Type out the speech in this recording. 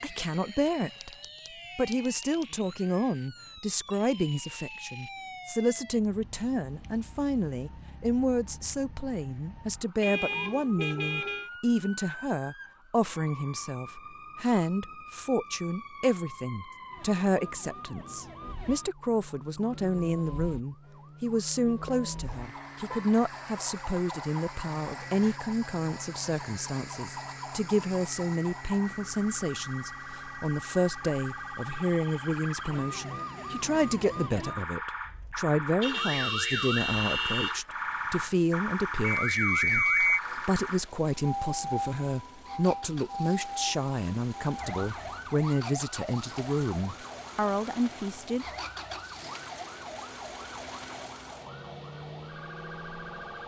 I cannot bear it." But he was still talking on, describing his affection, soliciting a return, and finally, in words so plain as to bear but one meaning, even to her, offering himself, hand, fortune, everything, to her acceptance. Mr. Crawford was not only in the room, he was soon close to her. He could not have supposed it in the power of any concurrence of circumstances to give her so many painful sensations on the first day of hearing of William's promotion. He tried to get the better of it, tried very hard as the dinner hour approached, to feel and appear as usual. But it was quite impossible for her not to look most shy and uncomfortable when their visitor entered the room. Quarrelled and feasted,